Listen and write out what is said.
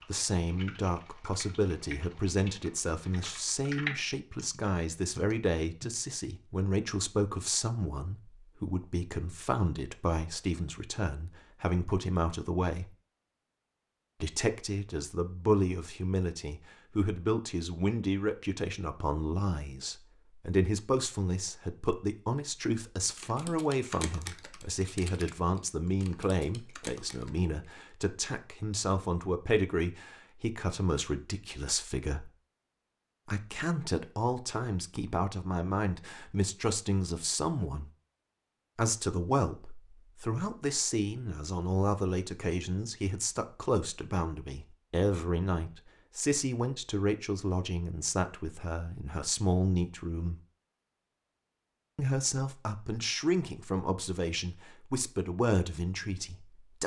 The same dark possibility had presented itself in the same shapeless guise this very day to Sissy when Rachel spoke of someone who would be confounded by Stephen's return, having put him out of the way. Detected as the bully of humility who had built his windy reputation upon lies, and in his boastfulness had put the honest truth as far away from him as if he had advanced the mean claim, it's no meaner, to tack himself onto a pedigree, he cut a most ridiculous figure. I can't at all times keep out of my mind mistrustings of someone. As to the whelp, throughout this scene, as on all other late occasions, he had stuck close to Bounderby. Every night Sissy went to Rachel's lodging and sat with her in her small neat room. Herself up and shrinking from observation, whispered a word of entreaty.